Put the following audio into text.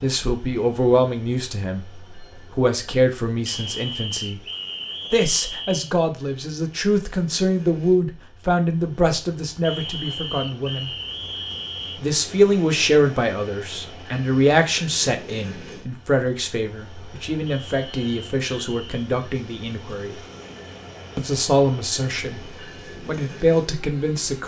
This will be overwhelming news to him, who has cared for me since infancy. This, as God lives, is the truth concerning the wound found in the breast of this never-to-be-forgotten woman." This feeling was shared by others, and a reaction set in Frederick's favor, which even affected the officials who were conducting the inquiry. It was a solemn assertion, but it failed to convince the